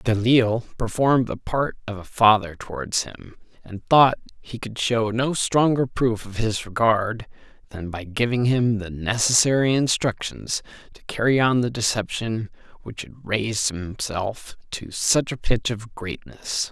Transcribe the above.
Delisle performed the part of a father towards him, and thought he could show no stronger proof of his regard than by giving him the necessary instructions to carry on the deception which had raised himself to such a pitch of greatness.